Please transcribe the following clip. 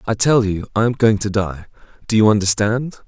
I tell you, I am going to die. Do you understand?